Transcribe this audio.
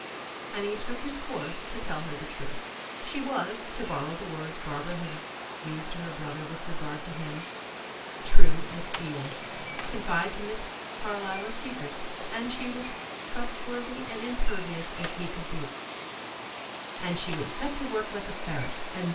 and he took his course to tell her the truth. She was, to borrow the words Barbara had used to her brother with regard to him, true as steel. Confide to Miss Carlyle a secret, and she was trustworthy and impervious as he could be. And she would set to work like a ferret, and